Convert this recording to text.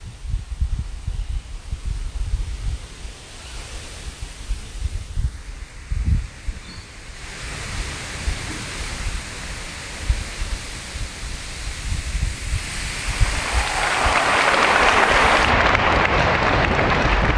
(no speech)